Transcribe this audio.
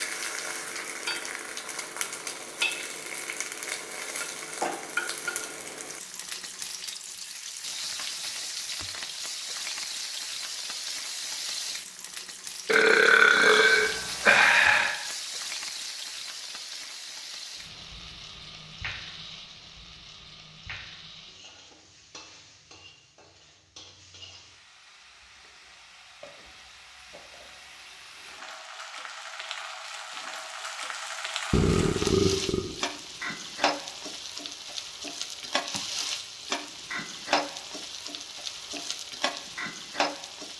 (no speech)